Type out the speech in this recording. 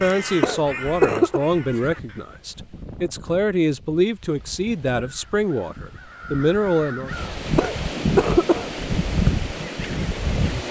transparency of salt water has long been recognized. Its clarity is believed to exceed that of spring water. The mineral and